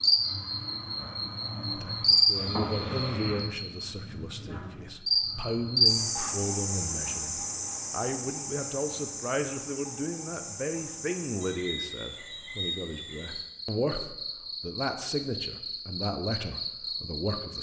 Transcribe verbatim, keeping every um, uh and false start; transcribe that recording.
Going over in the inch of the circular staircase, pounding, probing and measuring. I wouldn't be at all surprised if they were doing that very thing, Lydia said, when he got his breath. Worth that that signature and that letter are the work of the